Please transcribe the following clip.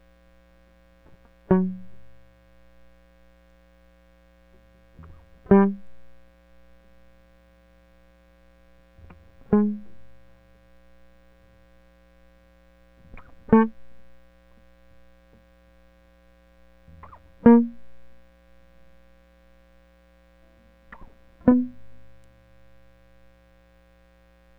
(no speech)